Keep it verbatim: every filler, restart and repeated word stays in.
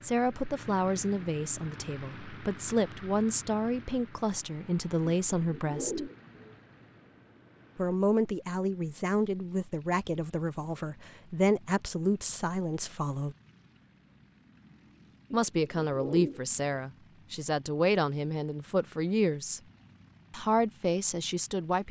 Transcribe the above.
Sarah put the flowers in a vase on the table, but slipped one starry pink cluster into the lace on her breast. For a moment the alley resounded with the racket of the revolver. Then absolute silence followed. Must be a kind of relief for Sarah. She's had to wait on him hand and foot for years. Hard face as she stood wiping